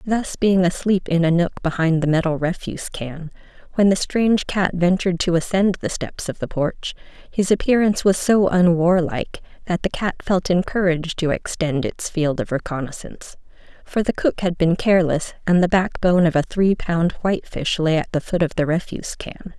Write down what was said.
thus being asleep in a nook behind the metal refuse can. When the strange cat ventured to ascend the steps of the porch, his appearance was so unwarlike that the cat felt encouraged to extend its field of reconnaissance. For the cook had been careless, and the backbone of a 3-pound whitefish lay at the foot of the refuse can.